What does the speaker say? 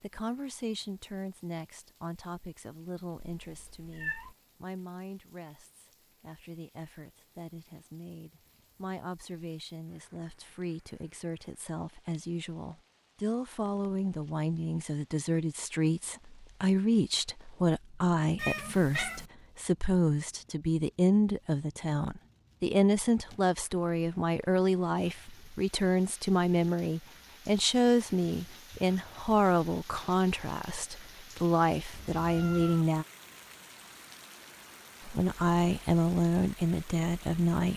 The conversation turns next on topics of little interest to me. My mind rests after the effort that it has made. My observation is left free to exert itself as usual. Still following the windings of the deserted streets, I reached what I, at first, supposed to be the end of the town. The innocent love story of my early life returns to my memory and shows me in horrible contrast the life that I am leading now. When I am alone in the dead of night,